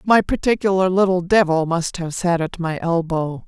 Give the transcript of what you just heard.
My particular little devil must have sat at my elbow.